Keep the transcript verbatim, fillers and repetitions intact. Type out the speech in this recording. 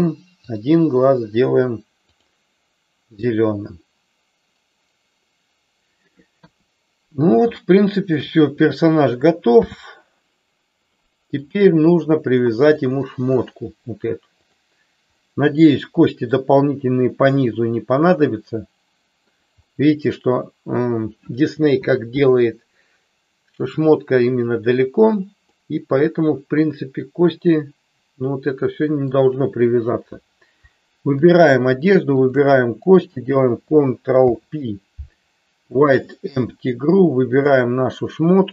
Один глаз сделаем зеленым. Ну вот, в принципе, все. Персонаж готов. Теперь нужно привязать ему шмотку. Вот эту. Надеюсь, кости дополнительные по низу не понадобятся. Видите, что Дисней как делает, что шмотка именно далеко. И поэтому, в принципе, кости, ну вот это все не должно привязаться. Выбираем одежду, выбираем кости, делаем контрол пи. White Empty Groove, выбираем нашу шмотку.